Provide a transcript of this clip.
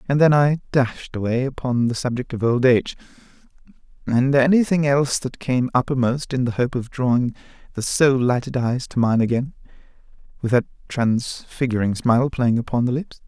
And then I dashed away upon the subject of old age, and anything else that came uppermost in the hope of drawing the soul-lighted eyes to mine again, with that transfiguring smile playing upon the lips.